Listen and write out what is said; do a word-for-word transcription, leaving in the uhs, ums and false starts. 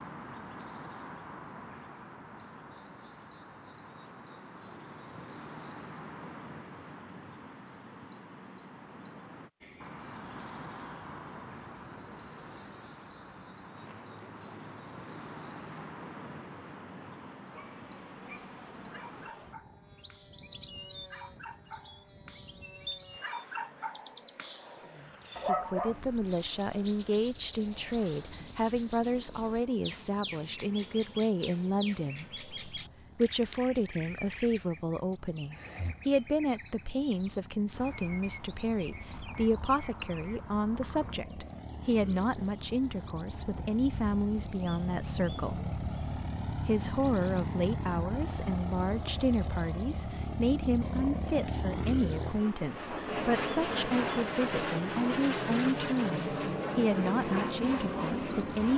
He quitted the militia and engaged in trade, having brothers already established in a good way in London, which afforded him a favourable opening. He had been at the pains of consulting Mister Perry, the apothecary, on the subject. He had not much intercourse with any families beyond that circle. His horror of late hours and large dinner parties made him unfit for any acquaintance, but such as would visit him on his own terms. He had not much intercourse with any